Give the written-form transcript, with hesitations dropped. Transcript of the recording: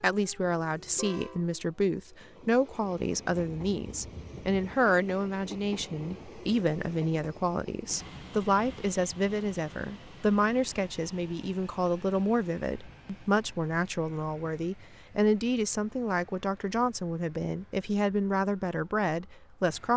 at least we are allowed to see in Mr. Booth no qualities other than these, and in her no imagination even of any other qualities. The life is as vivid as ever. The minor sketches may be even called a little more vivid, much more natural than Allworthy, and indeed is something like what Dr. Johnson would have been if he had been rather better bred, less cross